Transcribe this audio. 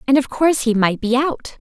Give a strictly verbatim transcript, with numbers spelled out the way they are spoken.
And of course he might be out.